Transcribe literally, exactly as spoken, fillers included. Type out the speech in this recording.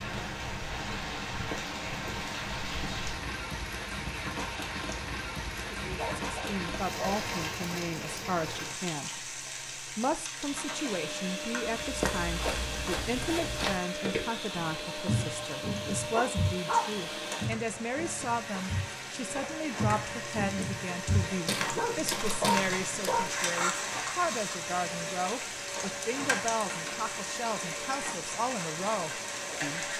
Up Alton from Maine as far as she can. Must, from situation, be at this time the intimate friend and confidant of her sister. This was indeed true, and as Mary saw them, she suddenly dropped her head and began to weep. "Mistress Mary," said Prince Jerry, "how does your garden grow? With dingle bells and cockle shells and cowslips all in a row."